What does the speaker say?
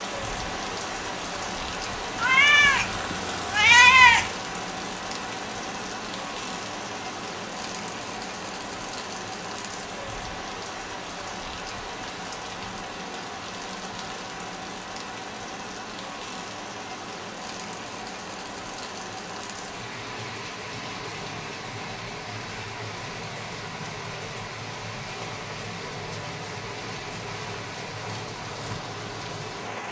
(no speech)